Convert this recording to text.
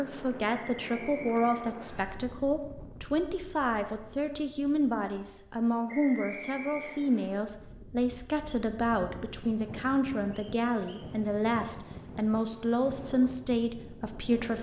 forget the triple horror of that spectacle. 25 or 30 human bodies, among whom were several females, lay scattered about between the counter and the galley in the last and most loathsome state of putrefaction.